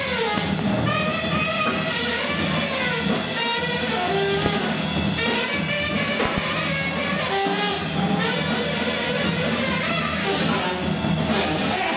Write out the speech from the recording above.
(no speech)